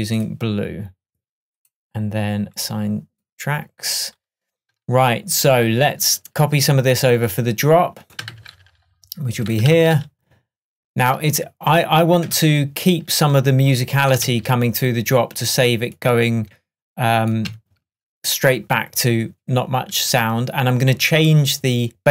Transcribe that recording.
using blue, and then assign tracks. Right, so let's copy some of this over for the drop, which will be here. Now I want to keep some of the musicality coming through the drop to save it going straight back to not much sound, and I'm going to change the